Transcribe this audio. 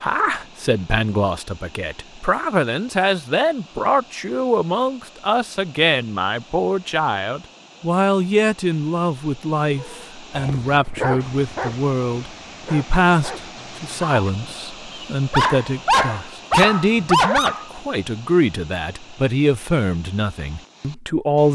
"Ha!" said Pangloss to Paquette. "Providence has then brought you amongst us again, my poor child." While yet in love with life and raptured with the world, he passed to silence and pathetic dust. Candide did not quite agree to that, but he affirmed nothing. To all